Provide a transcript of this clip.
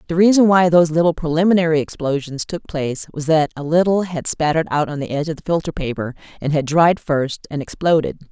The reason why those little preliminary explosions took place was that a little had spattered out on the edge of the filter paper and had dried first and exploded.